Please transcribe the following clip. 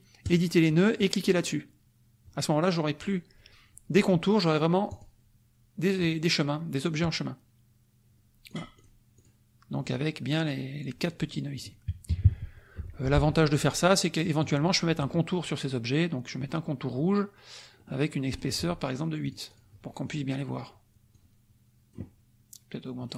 éditer les nœuds et cliquer là-dessus. À ce moment-là, j'aurai plus des contours, j'aurai vraiment des chemins, des objets en chemin. Voilà. Donc avec bien les 4 petits nœuds ici. L'avantage de faire ça, c'est qu'éventuellement je peux mettre un contour sur ces objets, donc je vais mettre un contour rouge avec une épaisseur par exemple de 8, pour qu'on puisse bien les voir. Peut-être augmenter